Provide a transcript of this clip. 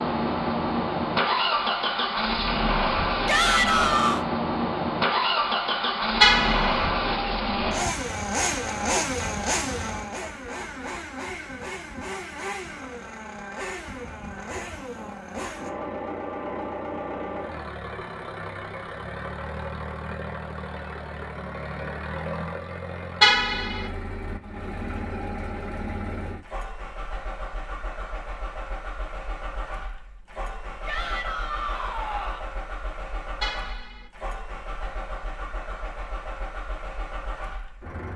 (no speech)